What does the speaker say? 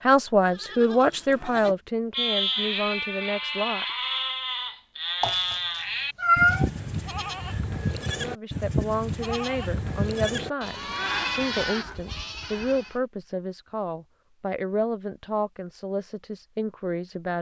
Housewives, who had watched their pile of tin cans move on to the next lot. Rubbish that belonged to their neighbor on the other side. Single instance, the real purpose of his call, by irrelevant talk and solicitous inquiries about